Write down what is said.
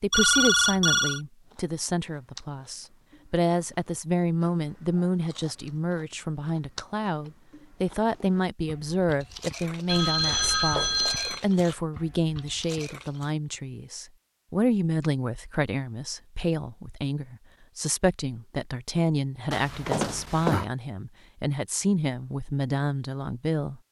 They proceeded silently to the center of the Place, but as at this very moment the moon had just emerged from behind a cloud, they thought they might be observed if they remained on that spot, and therefore regained the shade of the lime trees. "What are you meddling with?" cried Aramis, pale with anger, suspecting that D'Artagnan had acted as a spy on him and had seen him with Madame de Longueville.